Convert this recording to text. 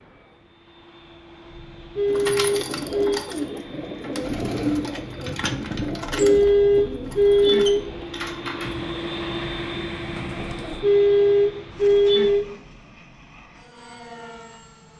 (no speech)